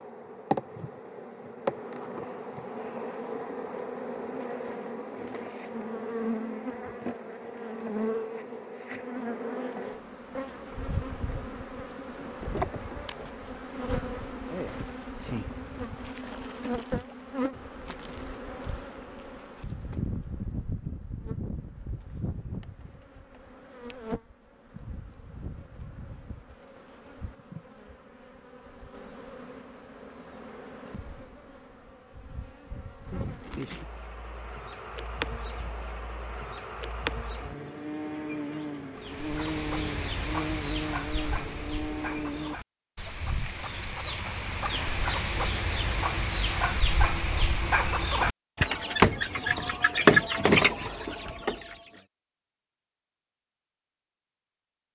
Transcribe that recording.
Sim. Ixi.